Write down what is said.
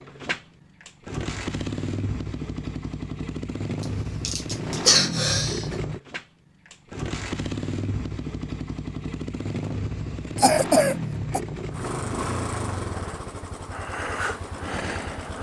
(no speech)